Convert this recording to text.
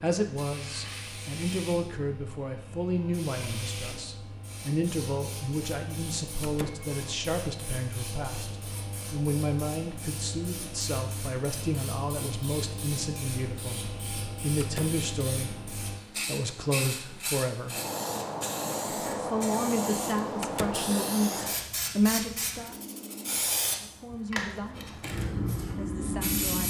As it was, an interval occurred before I fully knew my own distress, an interval in which I even supposed that its sharpest pangs were past, and when my mind could soothe itself by resting on all that was most innocent and beautiful, in the tender story that was closed forever. So long as the sap is fresh in the roots, the magic stuff forms you desire. As the sap dried